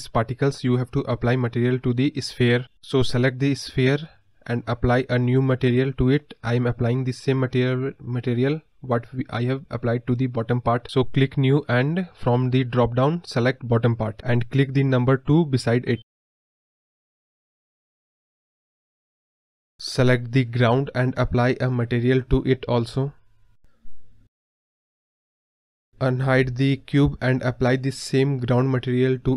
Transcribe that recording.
particles, you have to apply material to the sphere. So select the sphere and apply a new material to it. I am applying the same material what I have applied to the bottom part. So click new and from the drop down select bottom part and click the number 2 beside it. Select the ground and apply a material to it also. Unhide the cube and apply the same ground material to